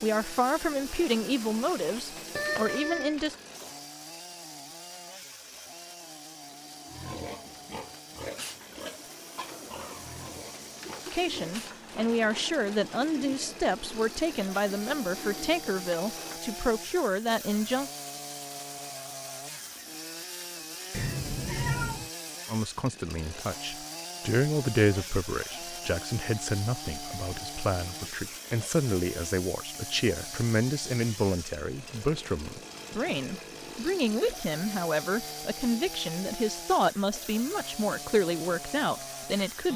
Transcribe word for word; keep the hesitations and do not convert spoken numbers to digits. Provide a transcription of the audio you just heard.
We are far from imputing evil motives, or even indis- and we are sure that undue steps were taken by the member for Tankerville to procure that injunction. Almost constantly in touch. During all the days of preparation, Jackson had said nothing about his plan of retreat, and suddenly as they watched, a cheer, tremendous and involuntary, burst from him. Brain, bringing with him, however, a conviction that his thought must be much more clearly worked out than it could